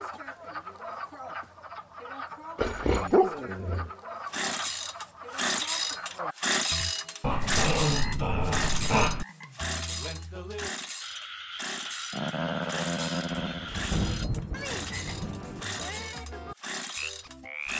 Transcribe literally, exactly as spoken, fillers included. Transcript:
chirping. They won't croak. They don't croak when somebody's chirping. They won't croak. They don't croak when... Went the little...